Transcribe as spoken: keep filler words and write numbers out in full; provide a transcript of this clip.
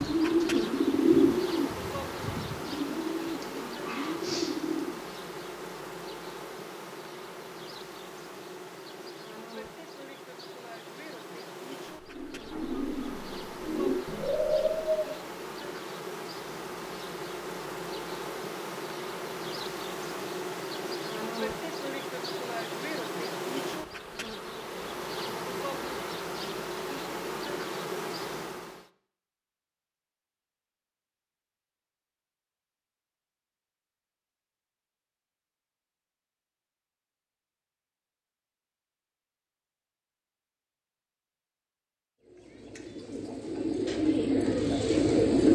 (no speech)